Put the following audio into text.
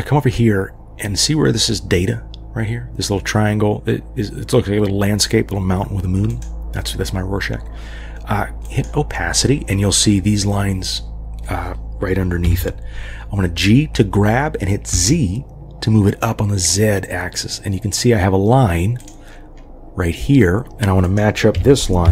I come over here and see where this is data right here. This little triangle. It looks like a little landscape, little mountain with a moon. That's my Rorschach. Hit opacity, and you'll see these lines right underneath it. I'm going to G to grab and hit Z to move it up on the Z axis. And you can see I have a line right here, and I want to match up this line